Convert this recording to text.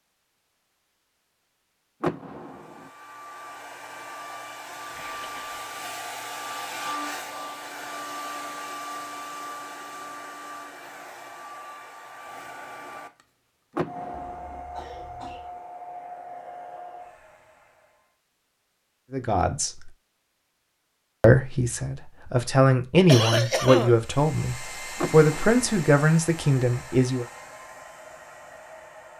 The gods, he said, of telling anyone what you have told me, for the prince who governs the kingdom is your